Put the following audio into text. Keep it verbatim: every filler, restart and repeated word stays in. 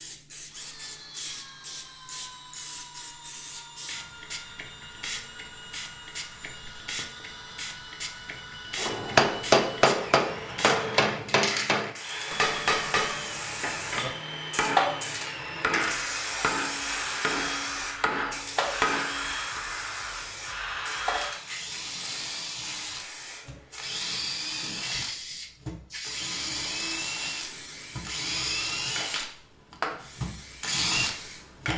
(no speech)